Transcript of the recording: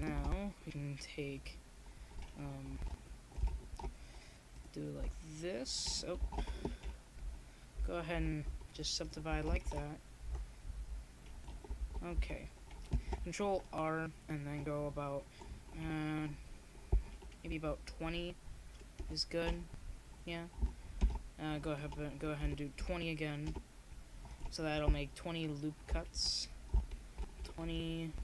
Now we can take, do it like this. Oh, go ahead and just subdivide like that. Okay. Control R and then go about, maybe about 20 is good. Yeah. Go ahead and do 20 again. So that'll make 20 loop cuts. 20.